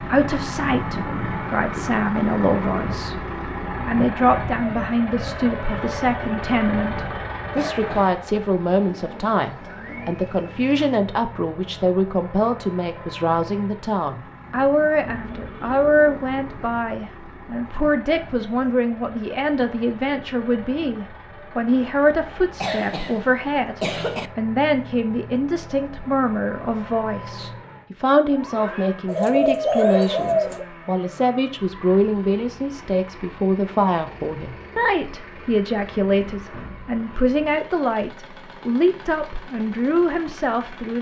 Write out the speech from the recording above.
"Out of sight!" cried Sam in a low voice, and they dropped down behind the stoop of the second tenement. This required several moments of time, and the confusion and uproar which they were compelled to make was rousing the town. Hour after hour went by, and poor Dick was wondering what the end of the adventure would be, when he heard a footstep overhead, and then came the indistinct murmur of a voice. He found himself making hurried explanations, while a savage was broiling venison steaks before the fire for him. "Night!" he ejaculated, and putting out the light, leaped up and drew himself through